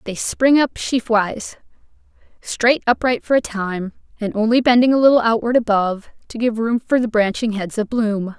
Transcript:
They spring up sheafwise, straight upright for a time, and only bending a little outward above to give room for the branching heads of bloom.